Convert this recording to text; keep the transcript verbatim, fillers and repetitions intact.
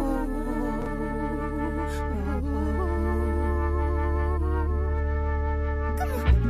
(no speech)